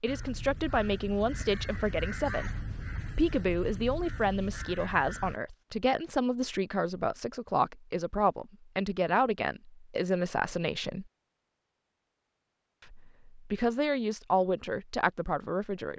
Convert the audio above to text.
It is constructed by making one stitch and forgetting 7. Peekaboo is the only friend the mosquito has on Earth. To get in some of the streetcars about 6 o'clock is a problem, and to get out again is an assassination, because they are used all winter to act the part of a refrigerator.